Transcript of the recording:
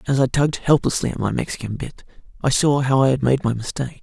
As I tugged helplessly at my Mexican bit, I saw how I had made my mistake.